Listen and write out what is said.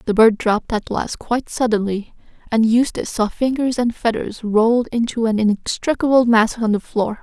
The bird dropped at last quite suddenly, and Eustace saw fingers and feathers rolled into an inextricable mass on the floor.